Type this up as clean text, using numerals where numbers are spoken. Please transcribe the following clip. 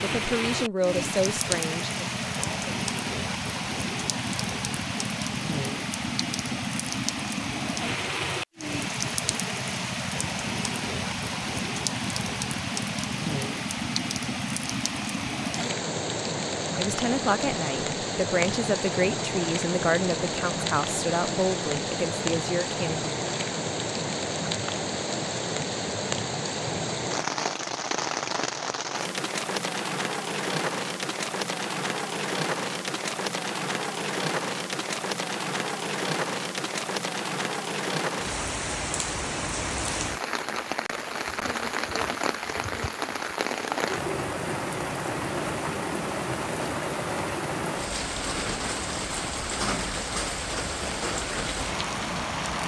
The Parisian world is so strange. It was 10 o'clock at night. The branches of the great trees in the garden of the Count's house stood out boldly against the azure canopy.